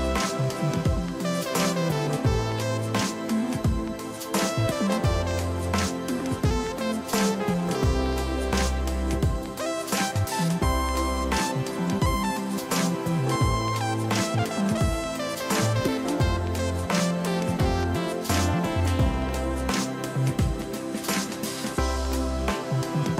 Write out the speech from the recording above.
(no speech)